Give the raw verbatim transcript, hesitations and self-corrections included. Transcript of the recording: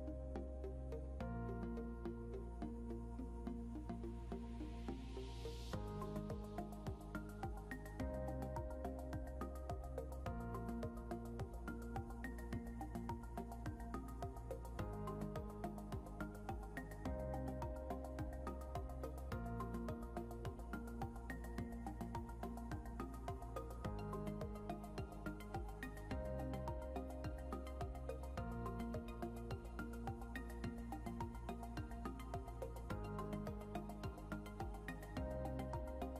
(no speech)